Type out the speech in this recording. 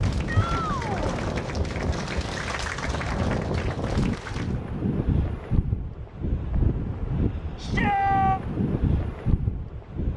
(no speech)